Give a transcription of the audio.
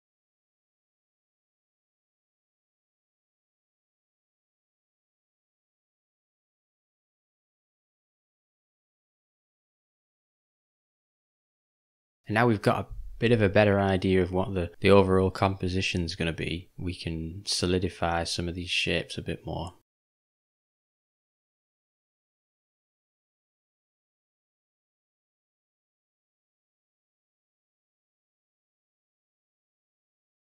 And now we've got a bit of a better idea of what the overall composition is going to be, we can solidify some of these shapes a bit more.